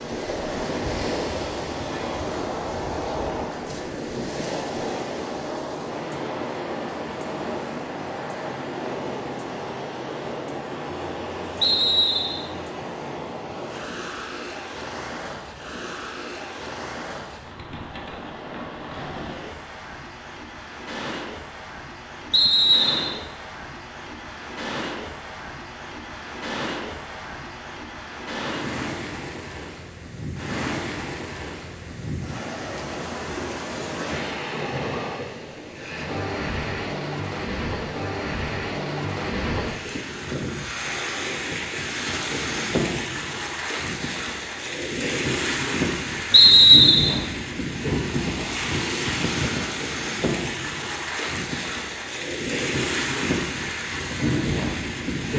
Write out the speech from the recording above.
(no speech)